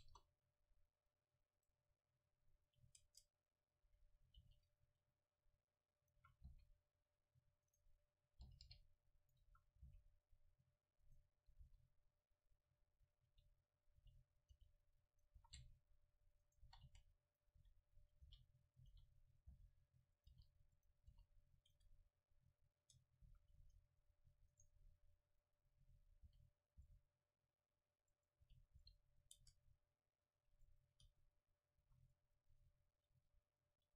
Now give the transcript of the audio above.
(no speech)